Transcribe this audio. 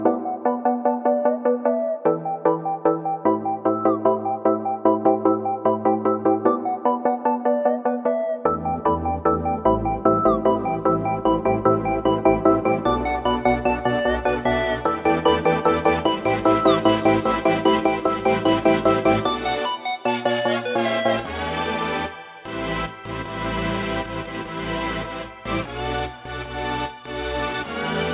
(no speech)